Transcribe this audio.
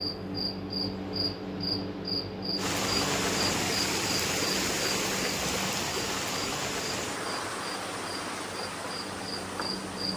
(no speech)